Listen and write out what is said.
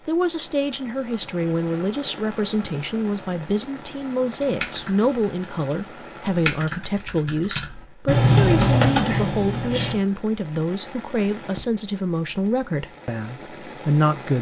There was a stage in her history when religious representation was by Byzantine mosaics, noble in color, having an architectural use, but curious indeed to behold from the standpoint of those who crave a sensitive emotional record. And not good